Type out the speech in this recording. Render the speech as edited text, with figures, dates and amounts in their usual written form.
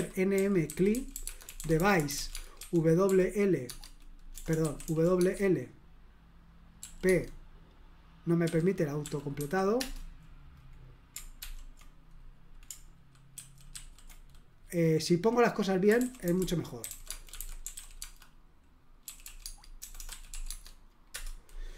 nmcli device WLP no me permite el autocompletado. Si pongo las cosas bien es mucho mejor.